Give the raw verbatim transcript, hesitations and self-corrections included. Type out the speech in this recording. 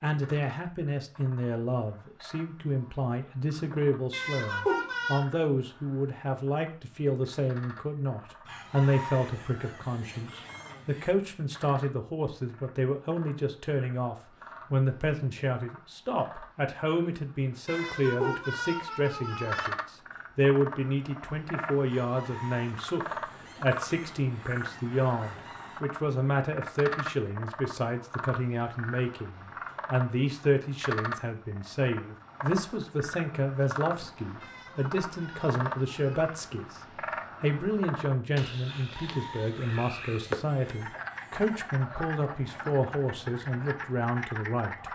and their happiness in their love seemed to imply a disagreeable slur on those who would have liked to feel the same and could not, and they felt a prick of conscience. The coachman started the horses, but they were only just turning off when the peasant shouted, "Stop!" At home it had been so clear that for six dressing jackets there would be needed twenty-four yards of name soot at sixteen pence the yard, which was a matter of thirty shillings besides the cutting out and making, and these thirty shillings had been saved. This was Vasenka Veslovsky, a distant cousin of the Sherbatskys, a brilliant young gentleman in Petersburg and Moscow society. The coachman pulled up his four horses and looked round to the right.